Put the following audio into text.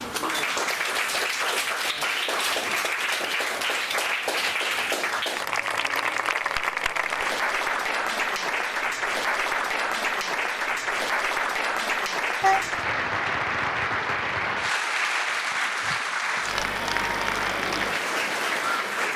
(no speech)